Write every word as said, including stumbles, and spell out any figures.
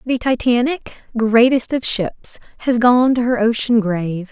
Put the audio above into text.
The Titanic, greatest of ships, has gone to her ocean grave.